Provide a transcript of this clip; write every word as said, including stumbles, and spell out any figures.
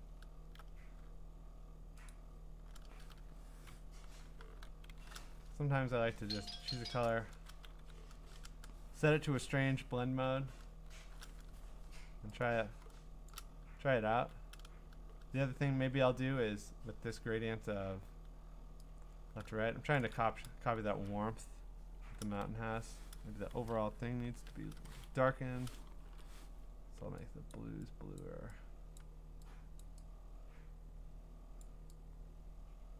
Sometimes I like to just choose a color, set it to a strange blend mode, and try it, try it out. The other thing maybe I'll do is with this gradient of left to right, I'm trying to copy, copy that warmth that the mountain has. Maybe the overall thing needs to be darkened, so I'll make the blues bluer.